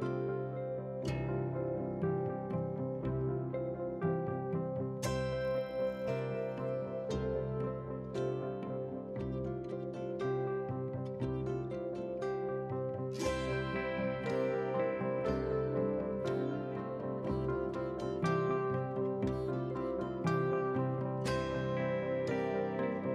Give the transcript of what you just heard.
(no speech)